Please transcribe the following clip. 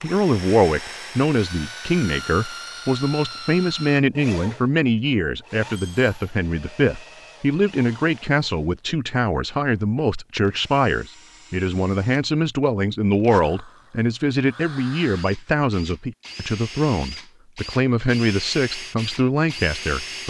The Earl of Warwick, known as the Kingmaker, was the most famous man in England for many years after the death of Henry V. He lived in a great castle with 2 towers higher than most church spires. It is one of the handsomest dwellings in the world and is visited every year by thousands of people to the throne. The claim of Henry VI comes through Lancaster,